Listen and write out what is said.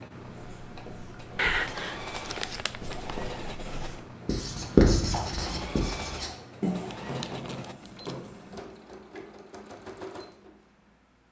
(no speech)